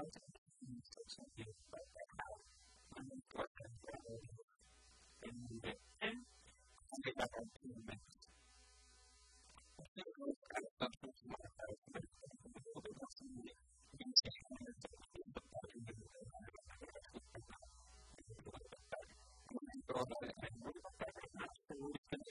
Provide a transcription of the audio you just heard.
(no speech)